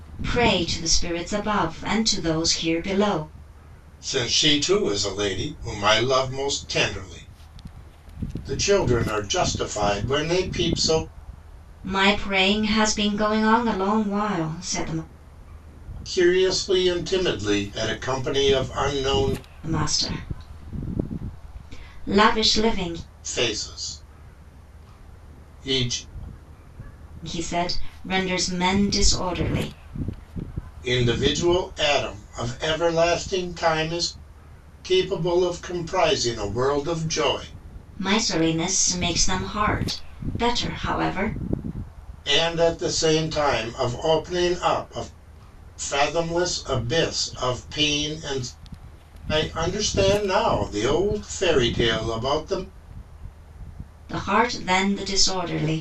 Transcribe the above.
Pray to the spirits above, and to those here below, since she too is a lady whom I love most tenderly. The children are justified when they peep so. My praying has been going on a long while, said the curiously and timidly at a company of unknown master. Lavish living faces. Each, he said, renders men disorderly. Individual atom of everlasting time is capable of comprising a world of joy. Miserliness makes them hard, better, however, and at the same time of opening up a fathomless abyss of pain. And I understand now the old fairy tale about them. The heart then the disorderly,